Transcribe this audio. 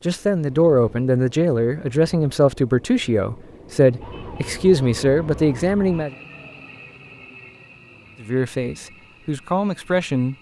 Just then the door opened and the jailer, addressing himself to Bertuccio, said, "Excuse me, sir, but the examining severe face, whose calm expression